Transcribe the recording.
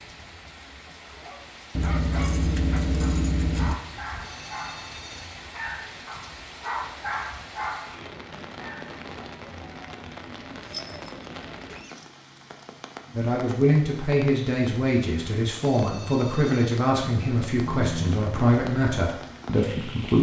That I was willing to pay his day's wages to his foreman for the privilege of asking him a few questions on a private matter. That's a complete